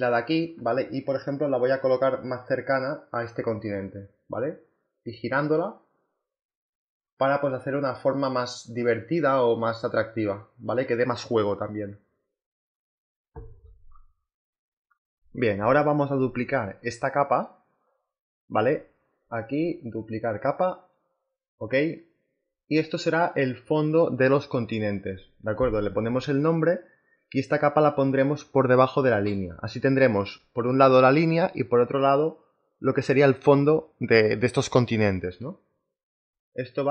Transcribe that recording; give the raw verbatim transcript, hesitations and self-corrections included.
la de aquí, ¿vale? Y por ejemplo la voy a colocar más cercana a este continente, ¿vale? Y girándola para pues hacer una forma más divertida o más atractiva, ¿vale? Que dé más juego también. Bien, ahora vamos a duplicar esta capa, ¿vale? Aquí, duplicar capa, ¿ok? Y esto será el fondo de los continentes, ¿de acuerdo? Le ponemos el nombre y esta capa la pondremos por debajo de la línea. Así tendremos por un lado la línea y por otro lado lo que sería el fondo de, de estos continentes, ¿no? Esto va